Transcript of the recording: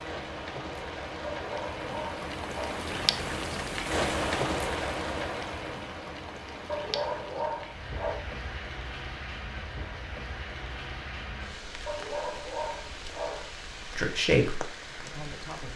Shake.